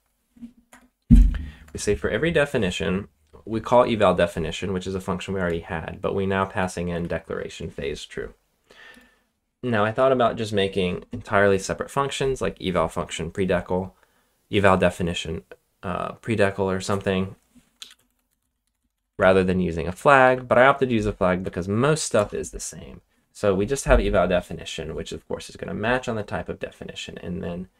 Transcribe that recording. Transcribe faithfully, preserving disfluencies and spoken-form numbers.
We say for every definition, we call eval definition, which is a function we already had, but we're now passing in declaration phase true. Now I thought about just making entirely separate functions like eval function predecal, eval definition uh, predecal or something, rather than using a flag, but I opted to use a flag because most stuff is the same. So we just have eval definition, which of course is going to match on the type of definition, and then